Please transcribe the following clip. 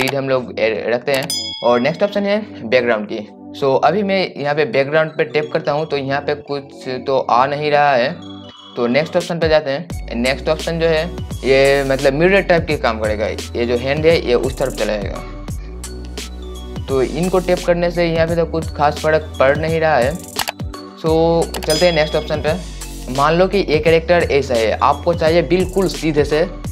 Read हम लोग रखते हैं। और नेक्स्ट ऑप्शन है बैकग्राउंड की। सो अभी मैं यहाँ पे बैकग्राउंड पे टैप करता हूँ तो यहाँ पे कुछ तो आ नहीं रहा है, तो नेक्स्ट ऑप्शन पे जाते हैं। नेक्स्ट ऑप्शन जो है ये मतलब मिरर टाइप के काम करेगा, ये जो हैंड है ये उस तरफ चला जाएगा। तो इनको टैप करने से यहाँ पे तो कुछ खास फर्क पड़ नहीं रहा है। सो चलते हैं नेक्स्ट ऑप्शन पे। मान लो कि ये कैरेक्टर ऐसा है, आपको चाहिए बिल्कुल सीधे से